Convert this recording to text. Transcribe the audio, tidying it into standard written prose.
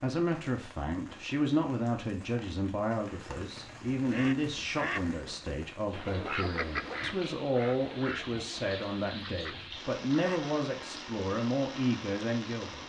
As a matter of fact, she was not without her judges and biographers, even in this shop window stage of her career. This was all which was said on that day, but never was explorer more eager than Gilbert.